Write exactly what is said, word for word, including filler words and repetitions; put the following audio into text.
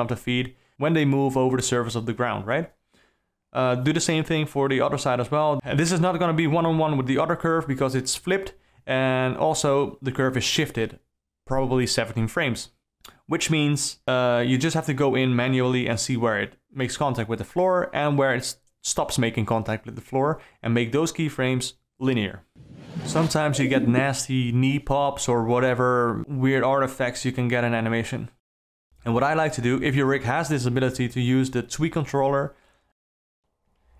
of feet when they move over the surface of the ground, right? Uh, do the same thing for the other side as well. And this is not going to be one-on-one with the other curve because it's flipped, and also the curve is shifted, probably seventeen frames. Which means uh, you just have to go in manually and see where it makes contact with the floor and where it stops making contact with the floor, and make those keyframes linear. Sometimes you get nasty knee pops or whatever weird artifacts you can get in animation. And what I like to do, if your rig has this ability to use the tweak controller,